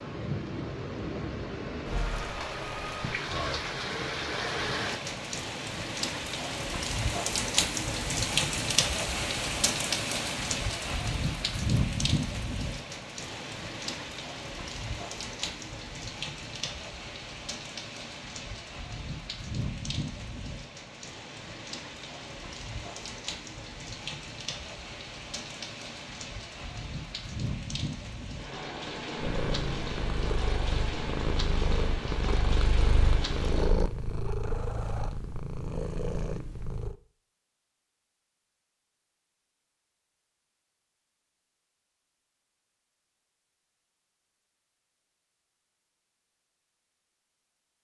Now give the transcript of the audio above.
(no speech)